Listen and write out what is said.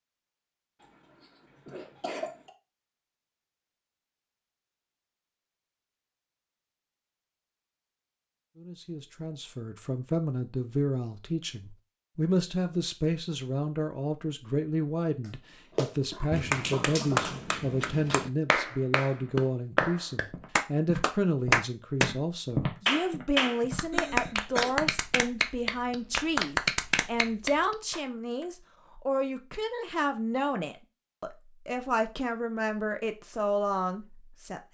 As soon as he is transferred from feminine to virile teaching, we must have the spaces round our altars greatly widened, if this passion for bevies of attendant nymphs be allowed to go on increasing, and if crinolines increase also. You've been listening at doors and behind trees and down chimneys, or you couldn't have known it. If I can remember it so long, said